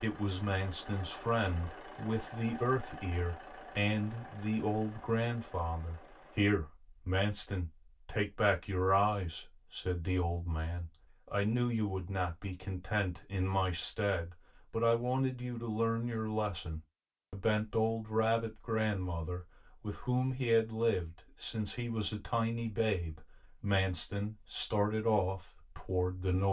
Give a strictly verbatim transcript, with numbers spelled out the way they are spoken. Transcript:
It was Manston's friend with the earth ear and the old grandfather. "Here, Manston, take back your eyes," said the old man. "I knew you would not be content in my stead, but I wanted you to learn your lesson." The bent old rabbit grandmother, with whom he had lived since he was a tiny babe, Manston started off toward the north.